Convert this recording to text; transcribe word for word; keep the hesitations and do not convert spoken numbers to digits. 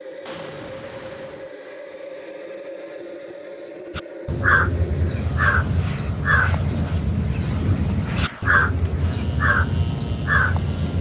(no speech)